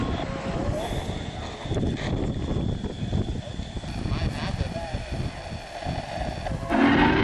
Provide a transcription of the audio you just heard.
(no speech)